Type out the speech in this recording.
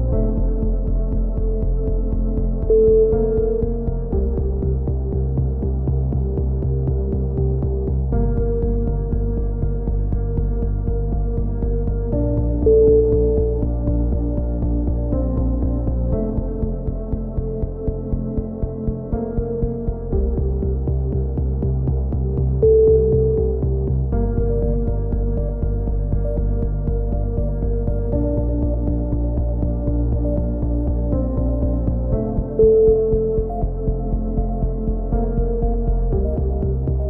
(no speech)